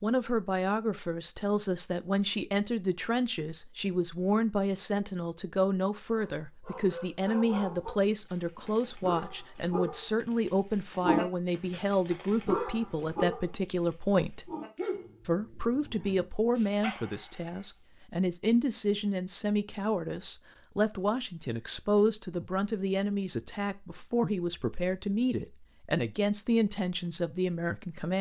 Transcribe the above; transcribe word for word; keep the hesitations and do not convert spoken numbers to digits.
One of her biographers tells us that when she entered the trenches, she was warned by a sentinel to go no further because the enemy had the place under close watch and would certainly open fire when they beheld a group of people at that particular point. Fur proved to be a poor man for this task, and his indecision and semi-cowardice left Washington exposed to the brunt of the enemy's attack before he was prepared to meet it, and against the intentions of the American command.